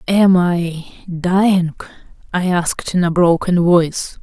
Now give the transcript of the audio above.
"Am I dying?" I asked in a broken voice.